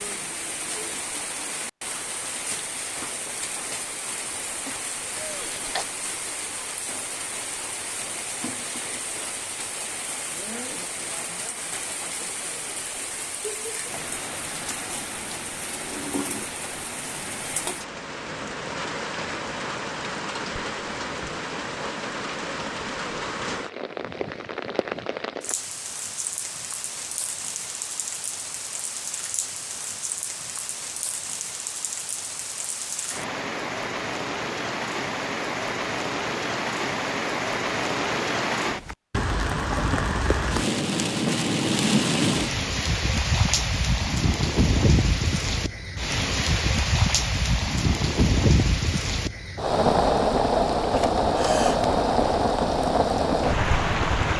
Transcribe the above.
(no speech)